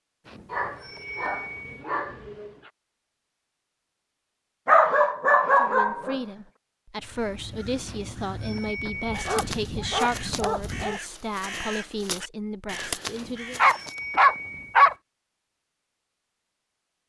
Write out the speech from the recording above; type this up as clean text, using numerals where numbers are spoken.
To win freedom. At first, Odysseus thought it might be best to take his sharp sword and stab Polyphemus in the breast into the river.